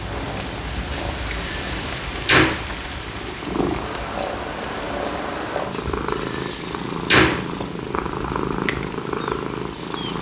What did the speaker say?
(no speech)